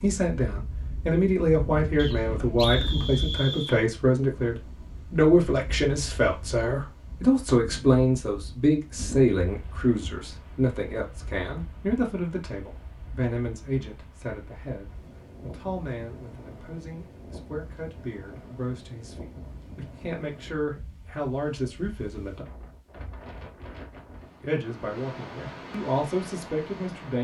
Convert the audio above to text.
He sat down, and immediately a white-haired man with a wide, complacent type of face rose and declared, "No reflection is felt, sir." It also explains those big sailing cruisers. Nothing else can. Near the foot of the table, Van Emmon's agent sat at the head. A tall man with an imposing, square-cut beard rose to his feet. "We can't make sure how large this roof is in the top. Edges by walking here. You also suspected Mr. Dane